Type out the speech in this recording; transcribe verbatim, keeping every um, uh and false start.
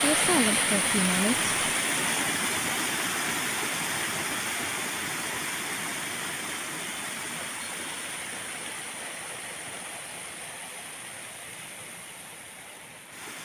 We're silent for a few moments.